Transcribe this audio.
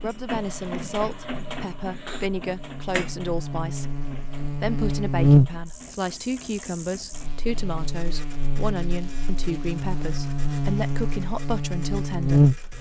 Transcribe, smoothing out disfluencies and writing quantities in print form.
Rub the venison with salt, pepper, vinegar, cloves and allspice. Then put in a baking pan. Slice 2 cucumbers, 2 tomatoes, 1 onion and 2 green peppers, and let cook in hot butter until tender.